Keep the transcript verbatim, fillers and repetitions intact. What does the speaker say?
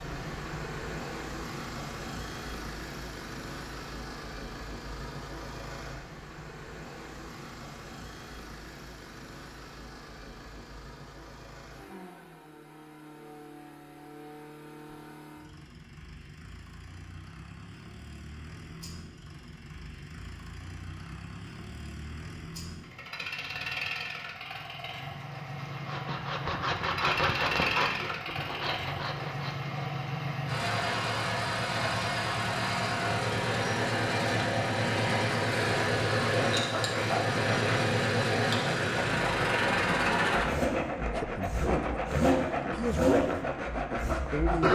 thirty